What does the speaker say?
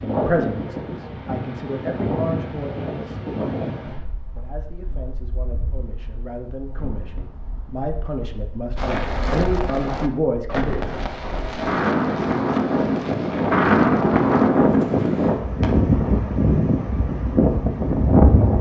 Present tense. I consider every large offense a punishment, but as the offense is one of omission rather than commission, my punishment must be any one the two boys can do.